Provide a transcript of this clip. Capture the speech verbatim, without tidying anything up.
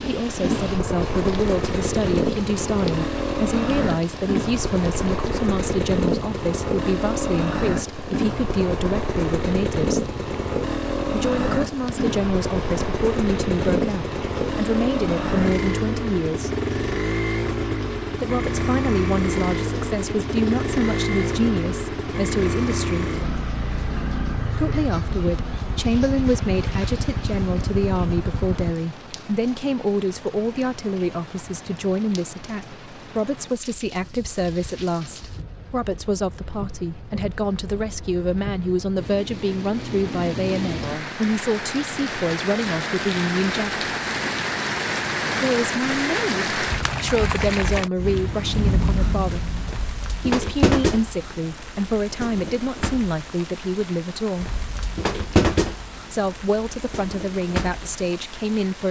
He also set himself with a will to the study of Hindu style, as he realized that his usefulness in the Quartermaster General's office would be vastly increased if he could deal directly with the natives. He joined the Quartermaster General's office before the mutiny broke out, and remained in it for more than twenty years. That Roberts finally won his largest success was due not so much to his genius as to his industry. Shortly afterward, Chamberlain was made Adjutant General to the army before Delhi, and then came orders for all the artillery officers to join in this attack. Roberts was to see active service at last. Roberts was of the party, and had gone to the rescue of a man who was on the verge of being run through by a bayonet when he saw two sepoys running off with the Union Jack. "There's my maid!" shrilled the demoiselle Marie, rushing in upon her father. He was puny and sickly, and for a time it did not seem likely that he would live at all. Himself well to the front of the ring about the stage, came in for